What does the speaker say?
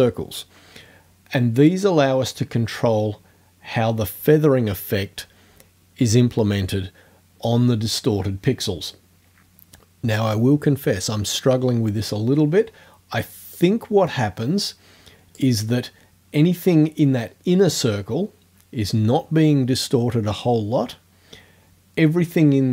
circles. And these allow us to control how the feathering effect is implemented on the distorted pixels. Now, I will confess I'm struggling with this a little bit. I think what happens is that anything in that inner circle is not being distorted a whole lot. Everything in